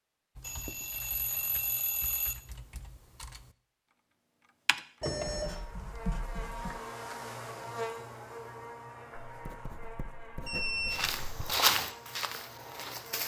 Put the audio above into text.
(no speech)